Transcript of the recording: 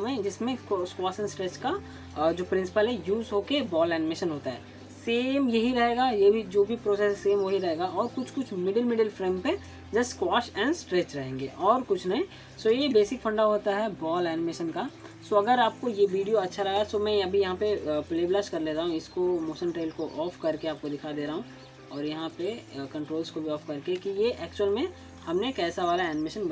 जिसमें squash and stretch का जो प्रिंसिपल है यूज होके बॉल एनिमेशन होता है, सेम यही रहेगा। ये भी जो भी प्रोसेस सेम वही रहेगा, और कुछ मिडिल फ्रेम पे जस्ट स्क्वॉश एंड स्ट्रेच रहेंगे और कुछ नहीं। सो ये बेसिक फंडा होता है बॉल एनिमेशन का। सो अगर आपको ये वीडियो अच्छा लगा तो मैं अभी यहाँ पे प्ले ब्लश कर लेता हूँ, इसको मोशन ट्रेल को ऑफ करके आपको दिखा दे रहा हूँ, और यहाँ पे कंट्रोल्स को भी ऑफ करके कि ये एक्चुअल में हमने कैसा वाला एनिमेशन